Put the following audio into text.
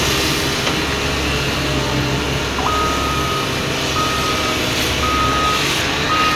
(no speech)